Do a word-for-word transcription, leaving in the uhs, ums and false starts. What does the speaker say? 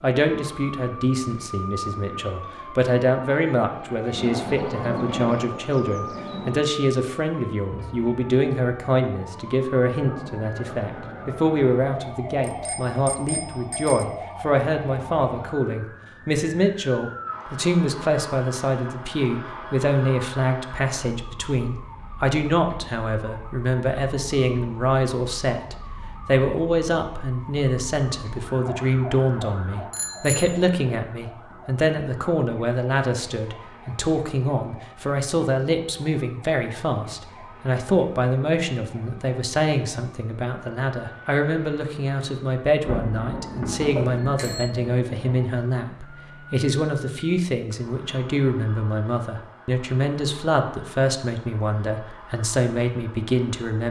I don't dispute her decency, Missus Mitchell, but I doubt very much whether she is fit to have the charge of children, and as she is a friend of yours, you will be doing her a kindness to give her a hint to that effect. Before we were out of the gate, my heart leaped with joy, for I heard my father calling, "Missus Mitchell!" The tomb was close by the side of the pew, with only a flagged passage between. I do not, however, remember ever seeing them rise or set. They were always up and near the centre before the dream dawned on me. They kept looking at me, and then at the corner where the ladder stood, and talking on, for I saw their lips moving very fast, and I thought by the motion of them that they were saying something about the ladder. I remember looking out of my bed one night and seeing my mother bending over him in her lap. It is one of the few things in which I do remember my mother. In a tremendous flood that first made me wonder, and so made me begin to remember